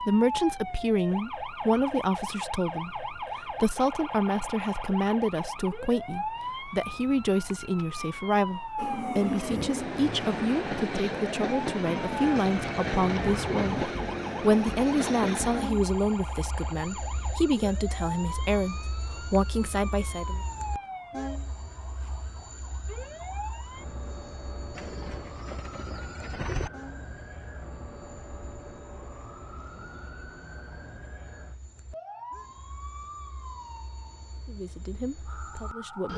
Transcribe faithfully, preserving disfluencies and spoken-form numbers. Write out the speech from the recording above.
The merchants appearing, one of the officers told them, "The Sultan our master hath commanded us to acquaint you that he rejoices in your safe arrival, and beseeches each of you to take the trouble to write a few lines upon this roll." When the enemy's man saw that he was alone with this good man, he began to tell him his errand, walking side by side. He visited him, published what